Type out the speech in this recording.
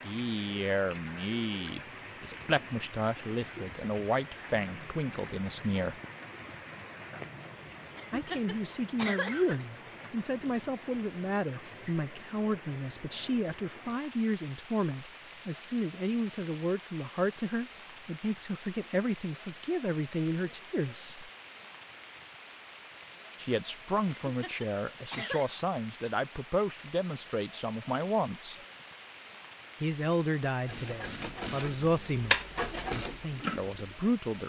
Dear me. His black moustache lifted and a white fang twinkled in a sneer. I came here seeking my ruin, and said to myself, what does it matter, in my cowardliness? But she, after 5 years in torment, as soon as anyone says a word from the heart to her, it makes her forget everything, forgive everything in her tears. She had sprung from her chair as she saw signs that I proposed to demonstrate some of my wants. His elder died today, Father Zosimo, the saint. There was a brutal